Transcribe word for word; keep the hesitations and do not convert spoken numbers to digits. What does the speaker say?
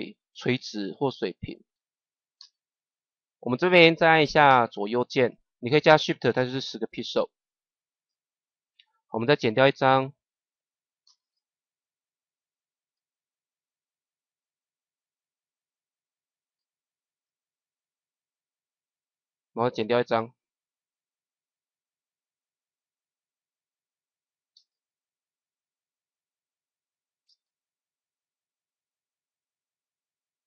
垂直或水平。我们这边再按一下左右键，你可以加 Shift， 它就是十个 pixel。我们再剪掉一张。然后剪掉一张。